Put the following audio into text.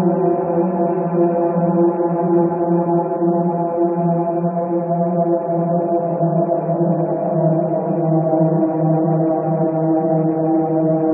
(no speech)